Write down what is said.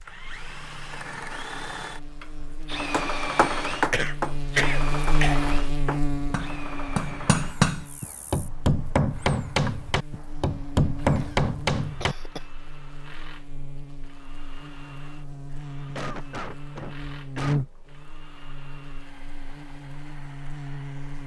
(no speech)